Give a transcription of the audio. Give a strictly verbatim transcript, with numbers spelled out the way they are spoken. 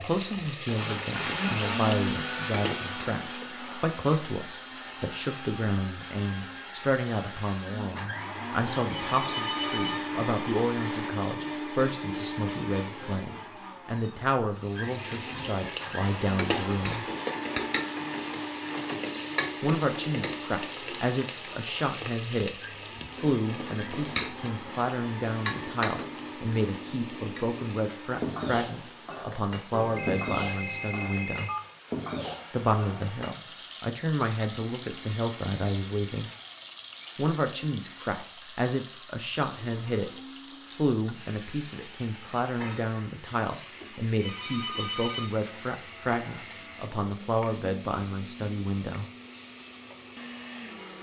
Close on the heels of that came a violent, rattling crash, quite close to us, that shook the ground, and, starting out upon the lawn, I saw the tops of the trees about the oriented college burst into smoky red flame, and the tower of the little church beside it slide down to ruin. One of our chimneys cracked, as if a shot had hit it, flew, and a piece of it came clattering down the tile and made a heap of broken red fra fragments upon the flower bed by my study window. The bottom of the hill. I turned my head to look at the hillside I was leaving. One of our chimneys cracked, as if a shot had hit it, flew, and a piece of it came clattering down the tile and made a heap of broken red fra fragments upon the flower bed by my study window.